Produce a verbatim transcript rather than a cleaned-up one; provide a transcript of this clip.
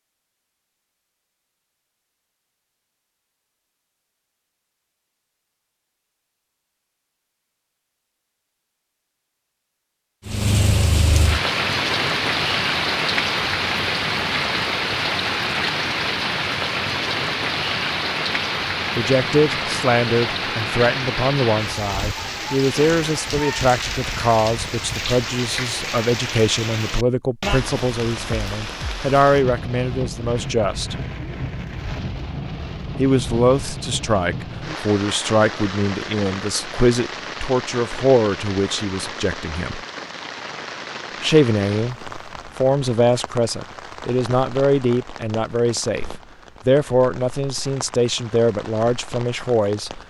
Rejected, slandered, and threatened upon the one side, he was irresistibly attracted to the cause which the prejudices of education and the political principles of his family had already recommended as the most just. He was loath to strike, for to strike would mean to end this exquisite torture of horror to which he was subjecting him. Shaving angle forms a vast crescent. It is not very deep and not very safe. Therefore, nothing is seen stationed there but large Flemish hoys,